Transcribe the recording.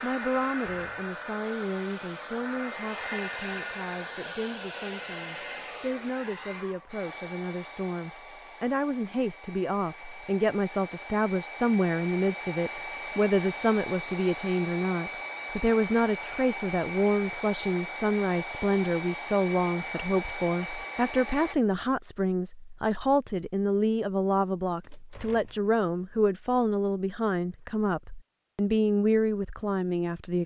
My barometer and the sighing winds and filmy, half-transparent clouds that dimmed the sunshine gave notice of the approach of another storm, and I was in haste to be off and get myself established somewhere in the midst of it, whether the summit was to be attained or not. But there was not a trace of that warm, flushing sunrise splendor we so long had hoped for. After passing the hot springs, I halted in the lee of a lava block to let Jerome, who had fallen a little behind, come up, and being weary with climbing after the